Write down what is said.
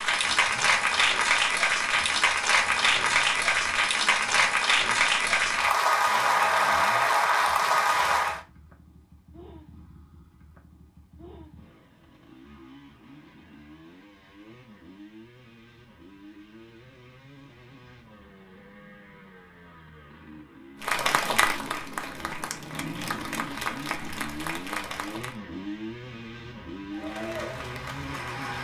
(no speech)